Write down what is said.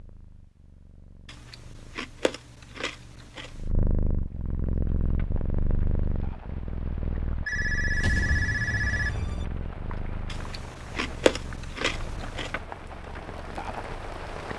(no speech)